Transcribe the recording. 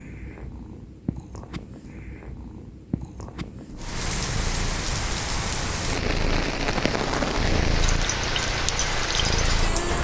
(no speech)